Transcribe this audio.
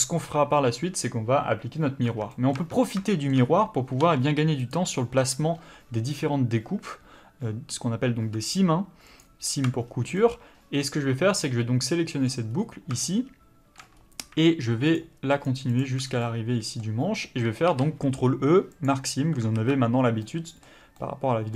Ce qu'on fera par la suite, c'est qu'on va appliquer notre miroir. Mais on peut profiter du miroir pour pouvoir bien gagner du temps sur le placement des différentes découpes, ce qu'on appelle donc des cimes, cimes pour couture. Et ce que je vais faire, c'est que je vais donc sélectionner cette boucle ici, et je vais la continuer jusqu'à l'arrivée ici du manche, et je vais faire donc CTRL E, marque cime, vous en avez maintenant l'habitude par rapport à la vidéo.